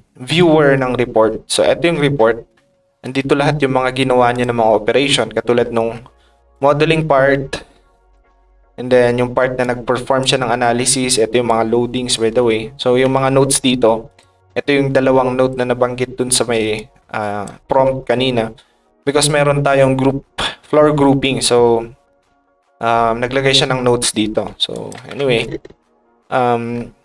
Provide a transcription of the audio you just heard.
viewer ng report. So, ito yung report. Nandito lahat yung mga ginawa niya ng mga operation, katulad nung modeling part, and then yung part na nag-perform siya ng analysis. Ito yung mga loadings, by the way. So, yung mga notes dito, ito yung dalawang note na nabanggit dun sa may prompt kanina. Because meron tayong floor grouping. So, naglagay siya ng notes dito. So, anyway,